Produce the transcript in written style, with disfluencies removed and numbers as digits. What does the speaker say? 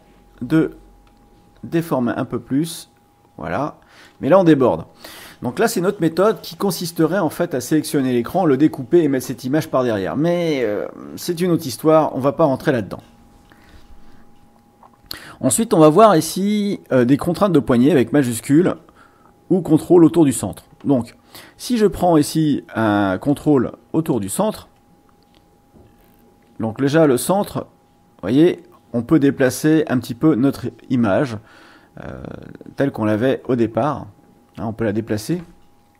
de déformer un peu plus. Voilà. Mais là, on déborde. Donc là, c'est notre méthode qui consisterait en fait à sélectionner l'écran, le découper et mettre cette image par derrière. Mais c'est une autre histoire, on va pas rentrer là-dedans. Ensuite, on va voir ici des contraintes de poignée avec majuscule ou contrôle autour du centre. Donc, si je prends ici un contrôle autour du centre, donc déjà le centre, vous voyez, on peut déplacer un petit peu notre image telle qu'on l'avait au départ. On peut la déplacer